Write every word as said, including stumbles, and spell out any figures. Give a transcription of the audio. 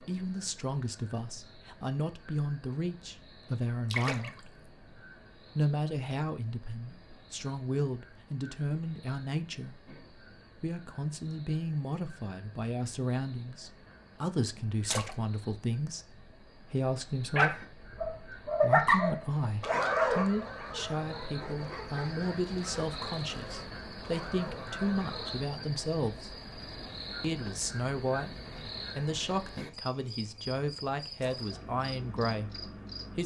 Even the strongest of us are not beyond the reach of our environment. No matter how independent, strong-willed, and determined our nature, we are constantly being modified by our surroundings. Others can do such wonderful things, he asked himself. Why cannot I? Timid, shy people are morbidly self-conscious. They think too much about themselves. It was snow white, and the shock that covered his Jove-like head was iron grey. His